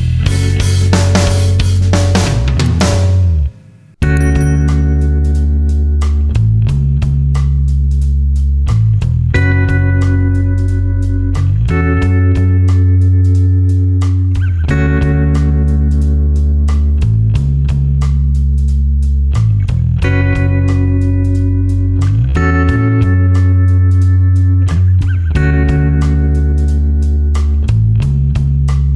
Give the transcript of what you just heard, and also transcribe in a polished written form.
(no speech)